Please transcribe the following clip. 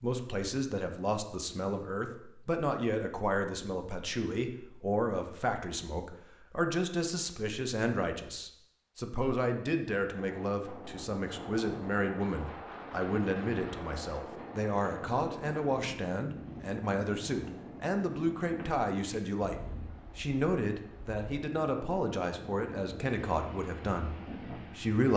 Most places that have lost the smell of earth, but not yet acquired the smell of patchouli or of factory smoke, are just as suspicious and righteous. Suppose I did dare to make love to some exquisite married woman, I wouldn't admit it to myself. They are a cot and a washstand, and my other suit, and the blue crepe tie you said you liked. She noted that he did not apologize for it as Kennicott would have done. She realized